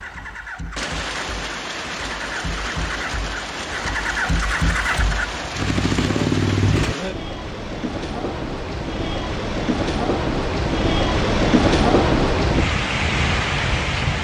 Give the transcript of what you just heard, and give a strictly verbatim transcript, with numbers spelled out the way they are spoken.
(no speech)